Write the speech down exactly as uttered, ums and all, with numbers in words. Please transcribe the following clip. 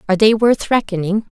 Are they worth reckoning?